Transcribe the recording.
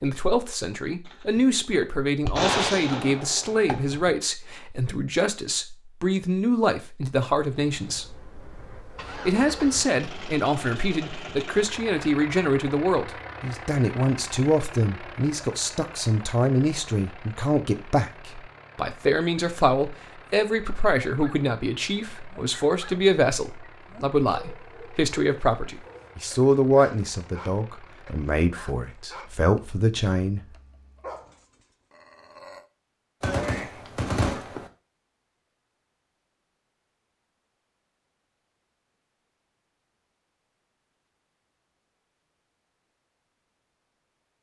In the 12th century, a new spirit pervading all society gave the slave his rights, and through justice, breathed new life into the heart of nations. It has been said, and often repeated, that Christianity regenerated the world. He's done it once too often, and he's got stuck some time in history and can't get back. By fair means or foul, every proprietor who could not be a chief was forced to be a vassal. Labulai, History of Property. He saw the whiteness of the dog and made for it, felt for the chain.